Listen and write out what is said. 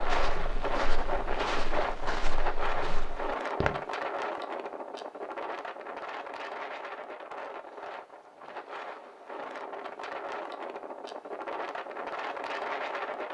(no speech)